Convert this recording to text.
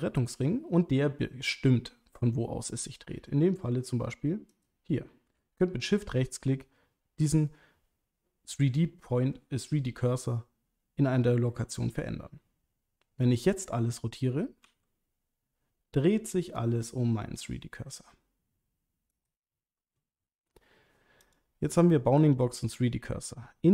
Rettungsring und der bestimmt, von wo aus es sich dreht. In dem Falle zum Beispiel hier. Ihr könnt mit Shift-Rechtsklick diesen 3D-Cursor in einer Lokation verändern. Wenn ich jetzt alles rotiere, dreht sich alles um meinen 3D-Cursor. Jetzt haben wir Bounding Box und 3D-Cursor. In